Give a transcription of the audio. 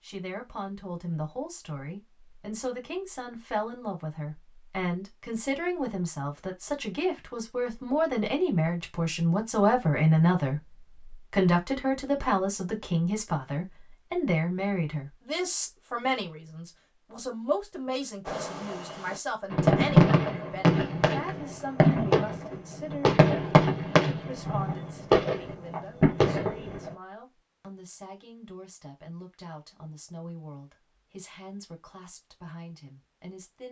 She thereupon told him the whole story, and so the king's son fell in love with her, and, considering with himself that such a gift was worth more than any marriage portion whatsoever in another, conducted her to the palace of the king his father, and there married her. This, for many reasons, was a most amazing piece of news to myself and to anyone who knew Benny. That is something we must consider carefully, responded stately Glinda with a serene smile. On the sagging doorstep and looked out on the snowy world. His hands were clasped behind him, and his thin